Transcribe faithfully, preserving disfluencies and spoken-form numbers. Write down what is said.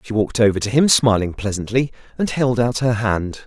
She walked over to him, smiling pleasantly, and held out her hand.